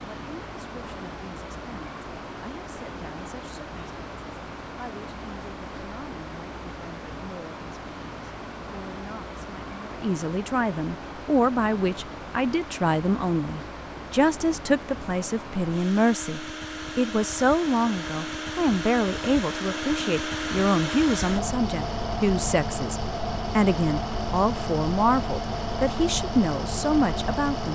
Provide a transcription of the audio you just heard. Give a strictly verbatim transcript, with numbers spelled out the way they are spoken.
But in the description of these experiments, I have set down such circumstances by which tangible phenomena might be rendered more conspicuous, or a novice might more easily try them, or by which I did try them only. Justice took the place of pity and mercy. It was so long ago, I am barely able to appreciate your own views on the subject, two sexes. And again, all four marveled that he should know so much about them.